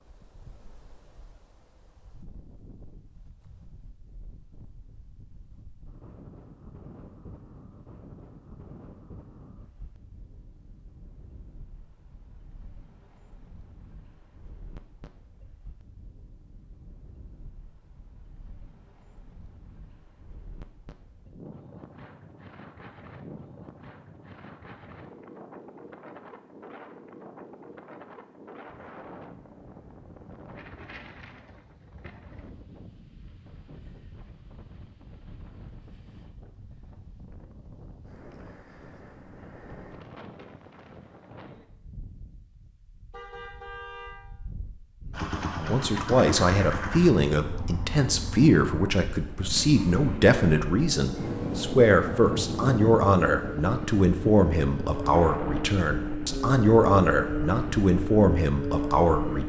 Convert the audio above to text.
Once or twice I had a feeling of intense fear for which I could perceive no definite reason. "Swear first, on your honor, not to inform him of our return. On your honor, not to inform him of our return."